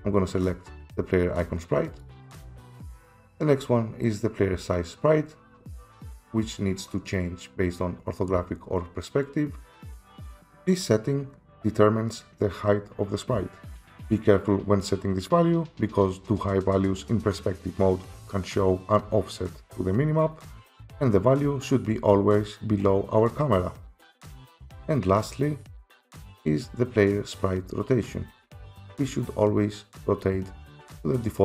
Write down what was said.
I'm going to select the player icon sprite. The next one is the player size sprite, which needs to change based on orthographic or perspective. This setting determines the height of the sprite. Be careful when setting this value, because too high values in perspective mode can show an offset to the minimap, and the value should be always below our camera. And lastly is the player sprite rotation. We should always rotate to the default